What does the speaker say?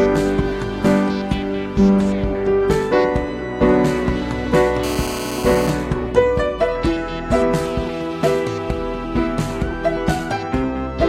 (no speech)